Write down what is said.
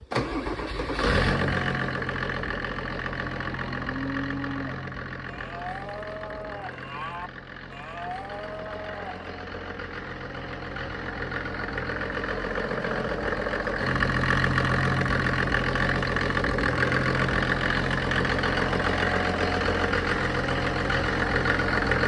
(no speech)